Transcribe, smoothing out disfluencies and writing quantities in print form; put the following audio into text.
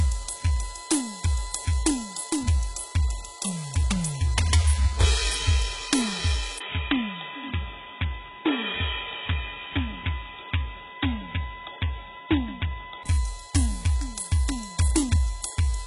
(no speech)